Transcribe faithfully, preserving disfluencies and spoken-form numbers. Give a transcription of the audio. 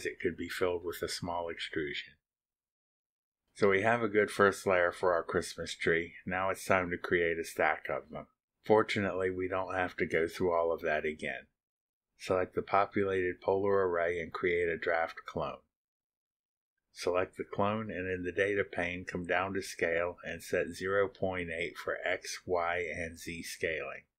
it could be filled with a small extrusion. So we have a good first layer for our Christmas tree. Now it's time to create a stack of them. Fortunately, we don't have to go through all of that again. Select the populated polar array and create a draft clone. Select the clone and in the data pane come down to scale and set zero point eight for X, Y, and Z scaling.